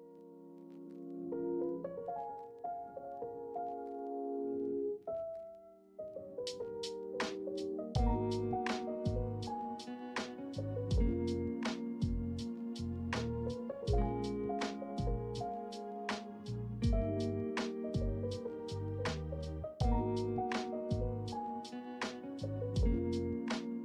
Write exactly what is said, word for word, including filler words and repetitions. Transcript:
(no speech)